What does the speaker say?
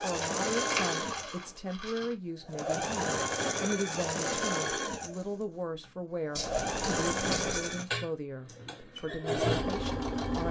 Its temporary use may be had, and it is then returned, little the worse for wear, to the accommodating clothier for domestication.